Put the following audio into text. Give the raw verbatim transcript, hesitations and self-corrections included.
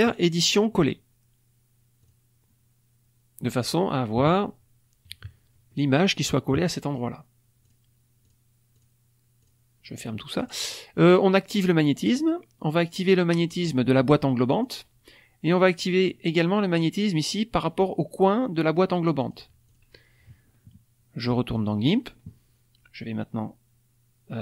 édition coller, de façon à avoir l'image qui soit collée à cet endroit-là. Je ferme tout ça. Euh, on active le magnétisme. On va activer le magnétisme de la boîte englobante. Et on va activer également le magnétisme ici par rapport au coin de la boîte englobante. Je retourne dans GIMP. Je vais maintenant